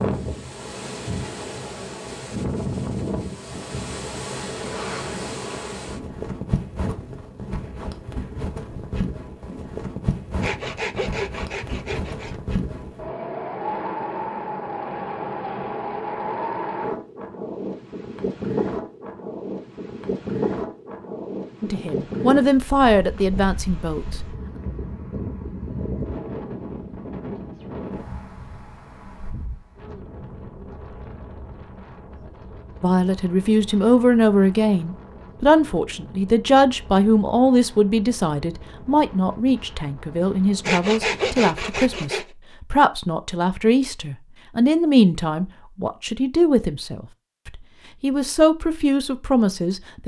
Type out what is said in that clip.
To him. One of them fired at the advancing boat. Violet had refused him over and over again, but unfortunately the judge by whom all this would be decided might not reach Tankerville in his travels till after Christmas, perhaps not till after Easter, and in the meantime what should he do with himself? He was so profuse of promises that